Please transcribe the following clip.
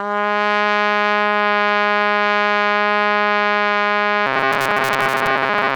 (no speech)